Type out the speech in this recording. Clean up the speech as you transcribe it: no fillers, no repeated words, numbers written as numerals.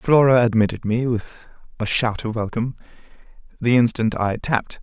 Flora admitted me with a shout of welcome the instant I tapped.